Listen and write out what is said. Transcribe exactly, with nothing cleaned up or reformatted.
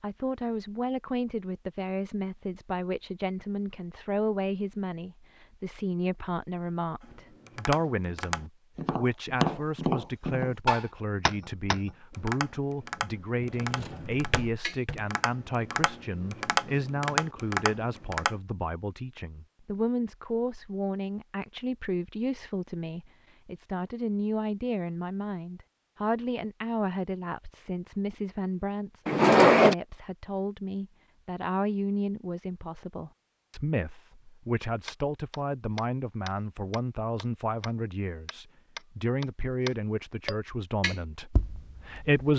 I thought I was well acquainted with the various methods by which a gentleman can throw away his money, the senior partner remarked. Darwinism, which at first was declared by the clergy to be brutal, degrading, atheistic, and anti-Christian, is now included as part of the Bible teaching. The woman's coarse warning actually proved useful to me. It started a new idea in my mind. Hardly an hour had elapsed since Missus Van Brandt's lips had told me that our union was impossible. This myth, which had stultified the mind of man for one thousand five hundred years, during the period in which the Church was dominant. It was